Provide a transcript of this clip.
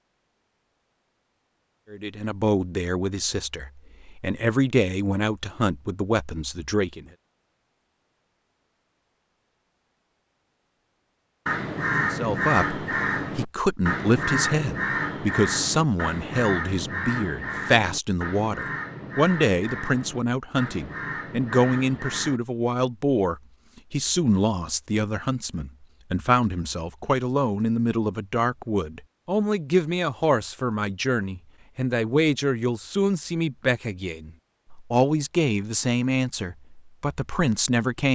Herded and abode there with his sister, and every day went out to hunt with the weapons the Draken had himself up. He couldn't lift his head, because someone held his beard fast in the water. One day the Prince went out hunting, and going in pursuit of a wild boar, he soon lost the other huntsmen, and found himself quite alone in the middle of a dark wood. "Only give me a horse for my journey, and I wager you'll soon see me back again," always gave the same answer, but the Prince never came.